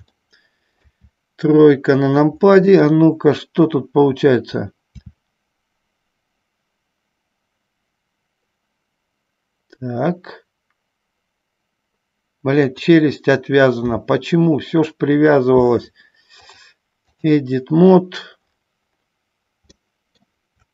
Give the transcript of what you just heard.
Тройка на нампаде. А ну-ка, что тут получается? Так. Блять, челюсть отвязана. Почему? Все ж привязывалось. Edit мод.